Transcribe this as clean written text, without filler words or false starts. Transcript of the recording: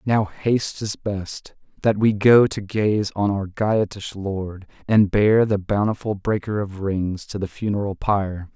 Now haste is best, that we go to gaze on our Geatish lord, and bear the bountiful breaker of rings to the funeral pyre.